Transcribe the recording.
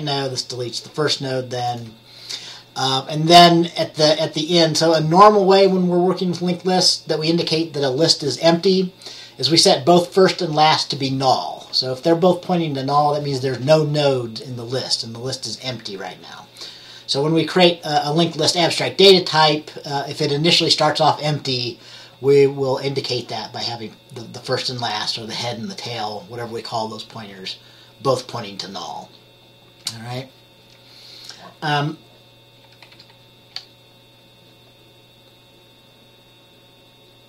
No, this deletes the first node then. And then at the end, so a normal way when we're working with linked lists that we indicate that a list is empty is we set both first and last to be null. So if they're both pointing to null, that means there's no nodes in the list, and the list is empty right now. So when we create a linked list abstract data type, if it initially starts off empty, we will indicate that by having the first and last, or the head and the tail, whatever we call those pointers, both pointing to null. All right.